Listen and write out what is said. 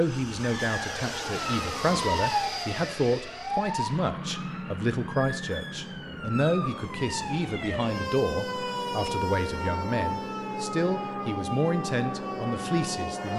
Though he was no doubt attached to Eva Crasweller, he had thought quite as much of Little Christchurch, and though he could kiss Eva behind the door, after the ways of young men, still he was more intent on the fleeces than